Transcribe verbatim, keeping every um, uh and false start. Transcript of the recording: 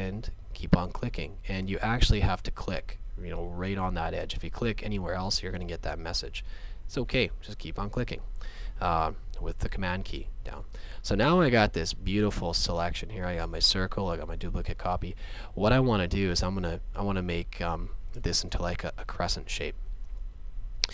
and keep on clicking. And you actually have to click, you know, right on that edge. If you click anywhere else, you're going to get that message. It's okay, just keep on clicking uh, with the command key down. So now I got this beautiful selection here. I got my circle, I got my duplicate copy. What I want to do is I'm gonna I want to make um, this into like a, a crescent shape.